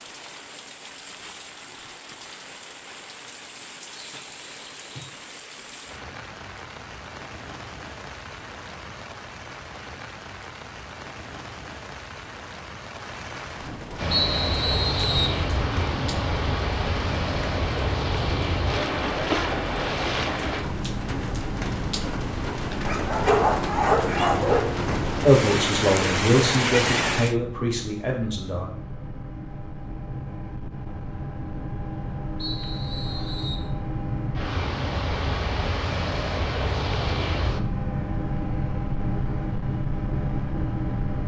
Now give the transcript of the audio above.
Her voice was lower than Wilson, Getty, Taylor, Priestley, Evans and I.